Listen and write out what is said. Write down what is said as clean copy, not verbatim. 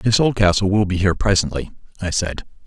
"His old castle will be here presently," I said.